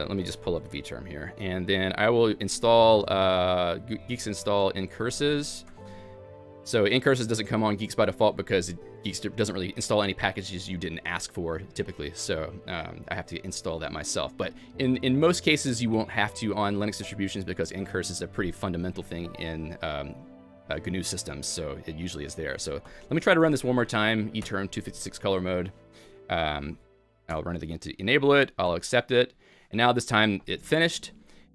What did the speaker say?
Let me just pull up vterm here, and then I will install Geeks install Ncurses. So Ncurses doesn't come on Geeks by default because Geeks doesn't really install any packages you didn't ask for typically. So I have to install that myself. But in most cases, you won't have to on Linux distributions because Ncurse is a pretty fundamental thing in GNU systems. So it usually is there. So let me try to run this one more time. eTerm 256 color mode. I'll run it again to enable it. I'll accept it. And now this time it finished.